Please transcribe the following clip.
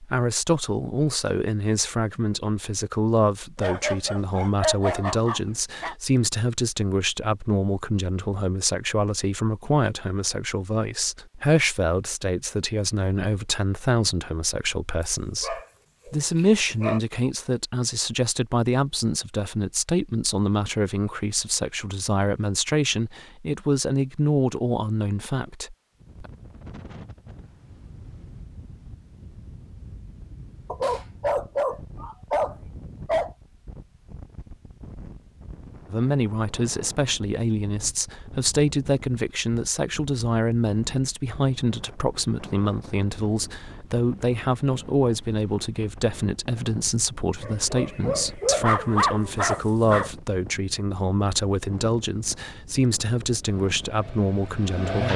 Aristotle also, in his fragment on physical love, though treating the whole matter with indulgence, seems to have distinguished abnormal congenital homosexuality from acquired homosexual vice. Hirschfeld states that he has known over 10,000 homosexual persons. This omission indicates that, as is suggested by the absence of definite statements on the matter of increase of sexual desire at menstruation, it was an ignored or unknown fact. Many writers, especially alienists, have stated their conviction that sexual desire in men tends to be heightened at approximately monthly intervals, though they have not always been able to give definite evidence in support of their statements. This fragment on physical love, though treating the whole matter with indulgence, seems to have distinguished abnormal congenital